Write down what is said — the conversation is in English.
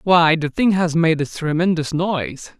Why, the thing has made a tremendous noise.